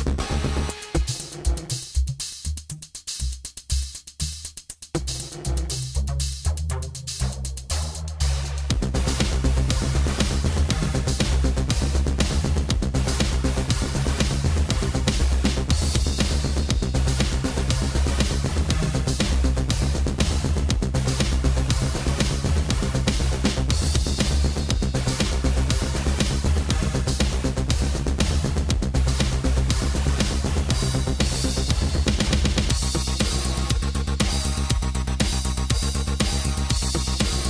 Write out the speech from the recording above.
(no speech)